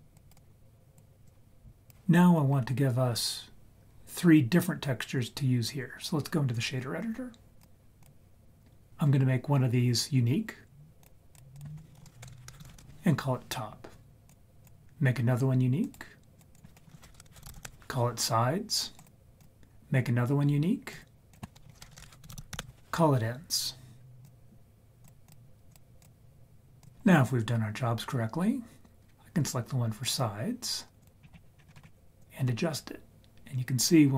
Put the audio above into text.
Now I want to give us 3 different textures to use here. So let's go into the shader editor. I'm going to make one of these unique and call it top. Make another one unique, call it sides. Make another one unique, call it ends. Now if we've done our jobs correctly, I can select the one for sides and adjust it. And you can see when